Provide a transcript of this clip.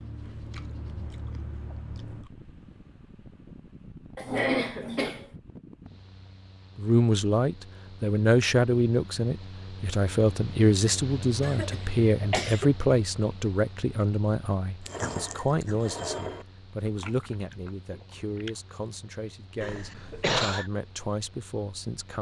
The room was light, there were no shadowy nooks in it, yet I felt an irresistible desire to peer into every place not directly under my eye. It was quite noiselessly, but he was looking at me with that curious, concentrated gaze which I had met twice before since coming.